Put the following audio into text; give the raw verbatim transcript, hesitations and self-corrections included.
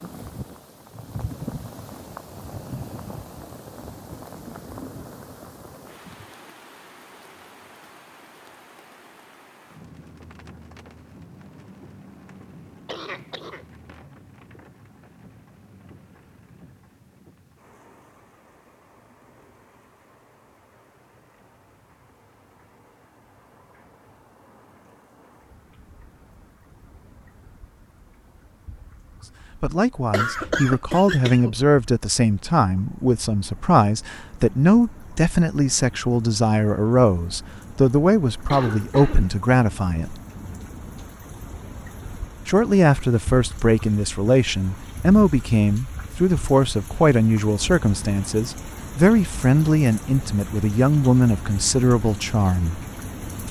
But likewise, he recalled having observed at the same time, with some surprise, that no definitely sexual desire arose, though the way was probably open to gratify it. Shortly after the first break in this relation, M O became, through the force of quite unusual circumstances, very friendly and intimate with a young woman of considerable charm.